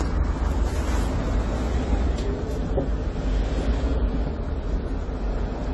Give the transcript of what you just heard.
(no speech)